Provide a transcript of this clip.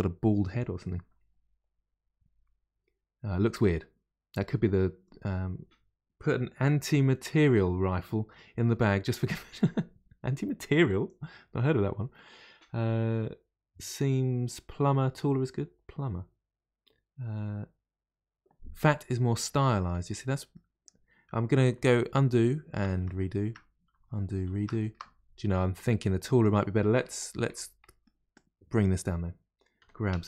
got a bald head or something. Looks weird. That could be the put an anti-material rifle in the bag just for anti-material. Not heard of that one. Seems plumber. Taller is good. Plumber. Fat is more stylized. You see, that's. I'm gonna go undo and redo. Undo, redo. Do you know? I'm thinking the taller might be better. Let's bring this down though. Grab